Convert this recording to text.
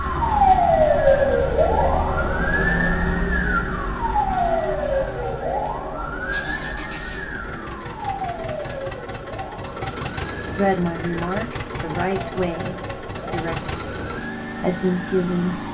Spread my remark the right way. Directive has been given